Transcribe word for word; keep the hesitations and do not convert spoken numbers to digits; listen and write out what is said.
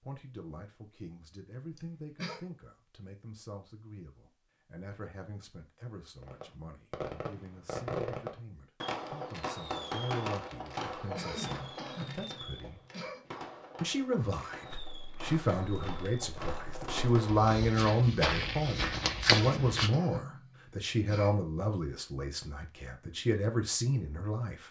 Twenty delightful kings did everything they could think of to make themselves agreeable, and after having spent ever so much money on giving a simple entertainment, felt themselves very lucky with the princess said, "That's pretty." When she revived, she found to her great surprise that she was lying in her own bed at home, and what was more, that she had on the loveliest lace nightcap that she had ever seen in her life.